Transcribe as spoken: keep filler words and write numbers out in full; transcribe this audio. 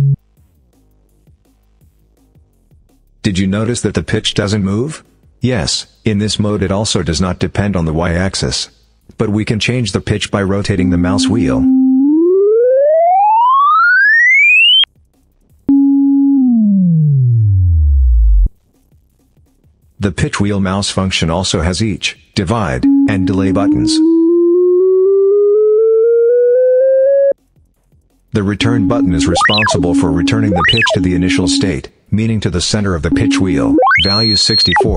Did you notice that the pitch doesn't move? Yes, in this mode it also does not depend on the Y-axis. But we can change the pitch by rotating the mouse wheel. The pitch wheel mouse function also has each, divide, and delay buttons. The return button is responsible for returning the pitch to the initial state, meaning to the center of the pitch wheel, value sixty-four.